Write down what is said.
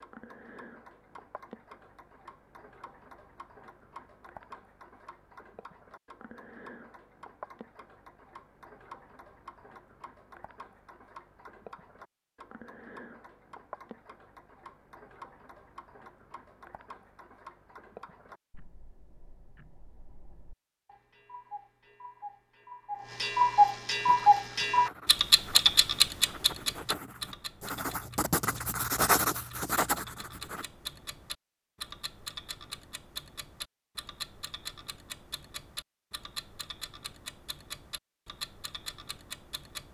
(no speech)